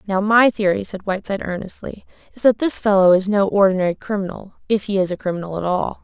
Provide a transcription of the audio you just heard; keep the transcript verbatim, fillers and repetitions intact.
Now my theory, said Whiteside earnestly, is that this fellow is no ordinary criminal, if he is a criminal at all.